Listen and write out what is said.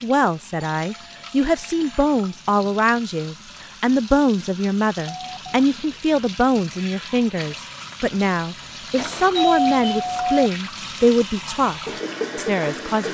"Well," said I, "you have seen bones all around you, and the bones of your mother, and you can feel the bones in your fingers. But now, if some more men would spling, they would be taught." Sarah's cousin